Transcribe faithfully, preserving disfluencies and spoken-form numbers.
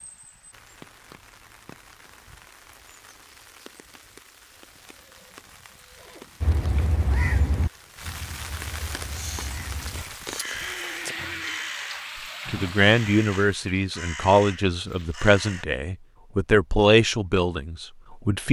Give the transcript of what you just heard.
To the grand universities and colleges of the present day, with their palatial buildings, would